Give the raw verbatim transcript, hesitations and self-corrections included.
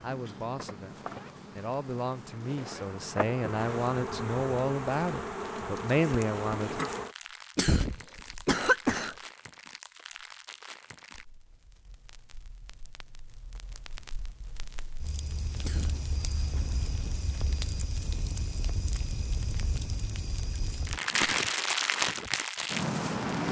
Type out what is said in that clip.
I was boss of it. It all belonged to me, so to say, and I wanted to know all about it. But mainly I wanted...